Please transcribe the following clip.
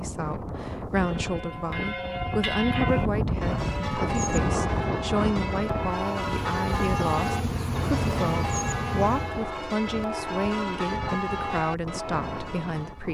out, round-shouldered body, with uncovered white head, puffy face, showing the white ball of the eye he had lost, Kukifo walked with plunging, swaying gait into the crowd and stopped behind the priest.